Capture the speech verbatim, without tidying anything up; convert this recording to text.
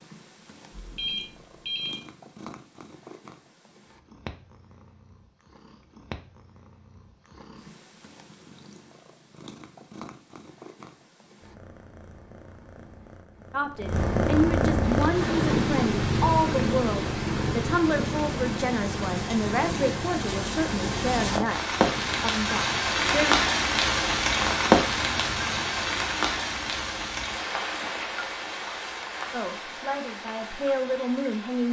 Adopted, and you were just one piece of friend in all the world. The Tumblr trolls were generous ones, and the Raspberry Cordial was certainly very nice. Oven done. Very Oh, lighted by a pale little moon hanging